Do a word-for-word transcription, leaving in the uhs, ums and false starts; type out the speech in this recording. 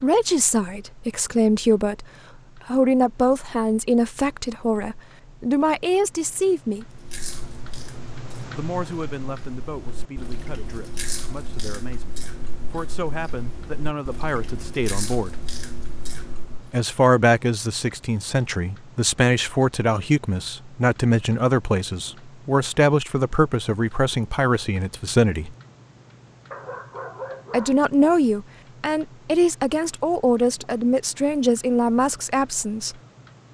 "Regicide!" exclaimed Hubert, holding up both hands in affected horror. "Do my ears deceive me?" The Moors who had been left in the boat were speedily cut adrift, much to their amazement, for it so happened that none of the pirates had stayed on board. As far back as the sixteenth century, the Spanish forts at Alhucemas, not to mention other places, were established for the purpose of repressing piracy in its vicinity. "I do not know you, and it is against all orders to admit strangers in La Masque's absence."